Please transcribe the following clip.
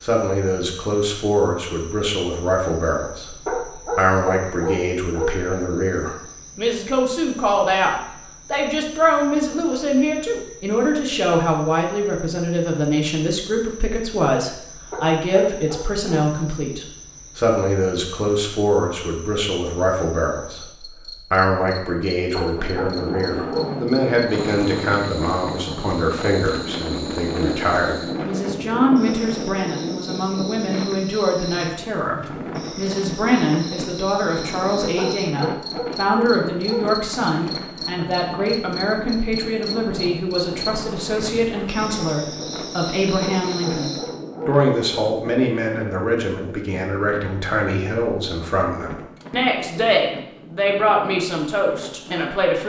Suddenly those close forests would bristle with rifle barrels. Iron-like brigades would appear in the rear. Mrs. Kosu called out, "They've just thrown Miss Lewis in here too." In order to show how widely representative of the nation this group of pickets was, I give its personnel complete. Suddenly those close forests would bristle with rifle barrels. Iron-like brigades would appear in the rear. The men had begun to count the moms upon their fingers, and they grew tired. Mrs. John Winters Brannan was among the women who endured the Night of Terror. Mrs. Brannan is the daughter of Charles A. Dana, founder of the New York Sun, and that great American patriot of liberty who was a trusted associate and counselor of Abraham Lincoln. During this halt, many men in the regiment began erecting tiny hills in front of them. Next day, they brought me some toast and a plate of food.